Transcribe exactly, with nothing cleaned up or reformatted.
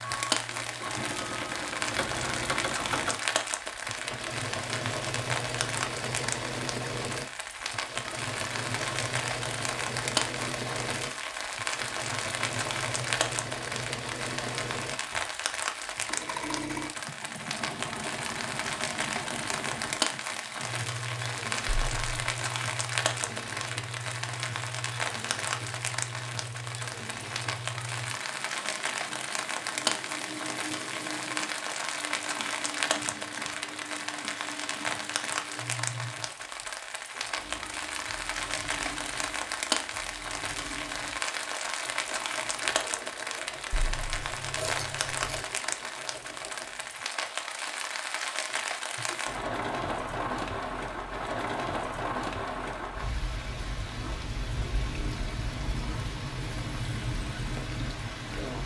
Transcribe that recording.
(no speech)